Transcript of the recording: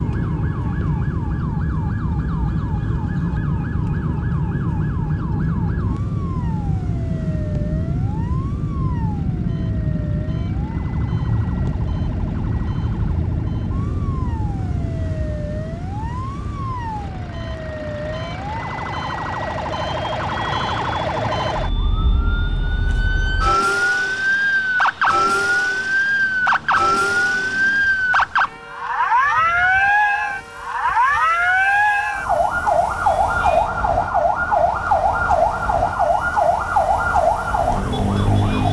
(no speech)